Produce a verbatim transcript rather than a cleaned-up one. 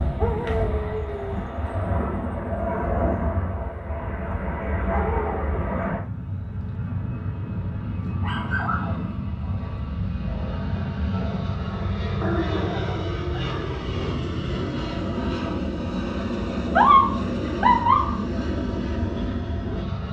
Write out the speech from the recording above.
(no speech)